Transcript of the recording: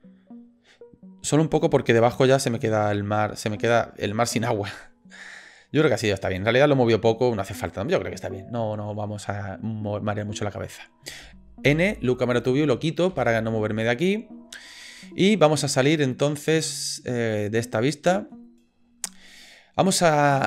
Solo un poco porque debajo ya se me queda el mar sin agua. Yo creo que así ya está bien. En realidad lo he movido poco, no hace falta. Yo creo que está bien. No vamos a marear mucho la cabeza. N, Look Camera to View, lo quito para no moverme de aquí. Y vamos a salir entonces de esta vista. Vamos a